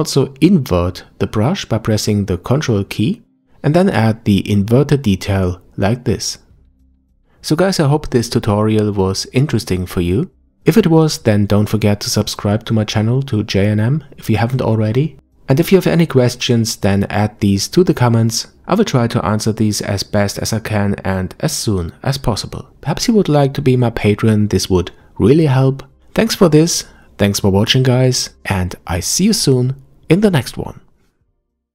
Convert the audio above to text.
Also invert the brush by pressing the Ctrl key and then add the inverted detail like this. So guys, I hope this tutorial was interesting for you. If it was, then don't forget to subscribe to my channel, to JNM, if you haven't already. And if you have any questions, then add these to the comments. I will try to answer these as best as I can and as soon as possible. Perhaps you would like to be my patron, this would really help. Thanks for this, thanks for watching guys, and I see you soon in the next one.